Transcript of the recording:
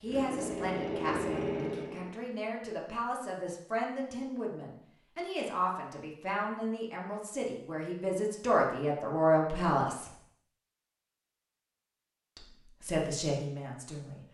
He has a splendid castle in the Winkie country near to the palace of his friend the Tin Woodman, and he is often to be found in the Emerald City, where he visits Dorothy at the royal palace," said the Shaggy Man sternly.